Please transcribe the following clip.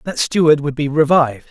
that Steward would be revived.